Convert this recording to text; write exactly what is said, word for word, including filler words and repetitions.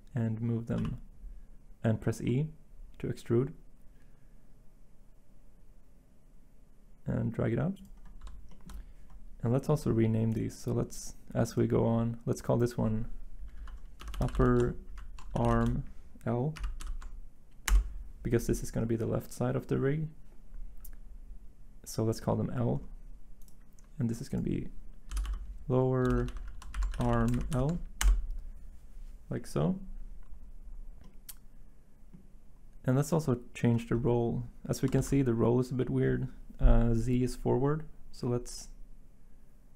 and move them and press E to extrude and drag it out. And let's also rename these. So let's, as we go on, let's call this one upper arm L, because this is going to be the left side of the rig. So let's call them L. And this is going to be lower arm L, like so. And let's also change the roll. As we can see, the roll is a bit weird. Uh, Z is forward, so let's